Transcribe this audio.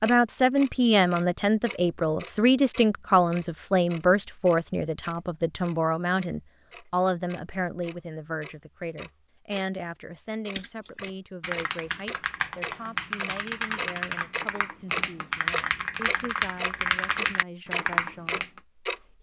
About 7 p.m. on the 10th of April, 3 distinct columns of flame burst forth near the top of the Tomboro mountain, all of them apparently within the verge of the crater. And after ascending separately to a very great height, their tops united in the air in a troubled, confused manner. Opened his eyes and recognized Jean Valjean.